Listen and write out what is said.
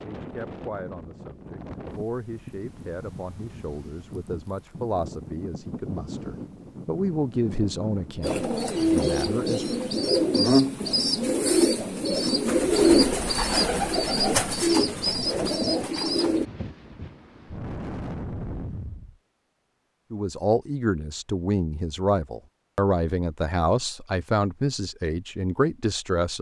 He kept quiet on the subject, bore his shaved head upon his shoulders with as much philosophy as he could muster. But we will give his own account. The matter is... who was all eagerness to wing his rival. Arriving at the house, I found Mrs. H. in great distress